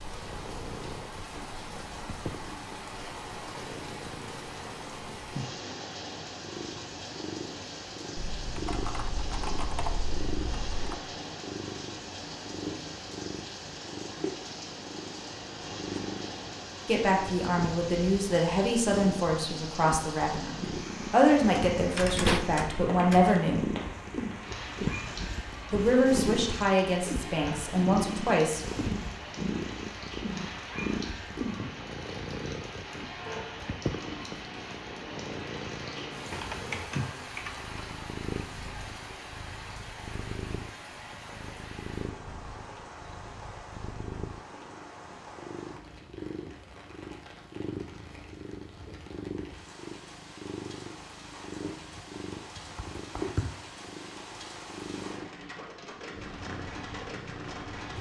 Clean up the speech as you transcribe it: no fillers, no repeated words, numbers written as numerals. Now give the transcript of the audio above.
Get back to the army with the news that a heavy southern force was across the Ragnarok. Others might get their first relief fact, but one never knew. The river swished high against its banks, and once or twice,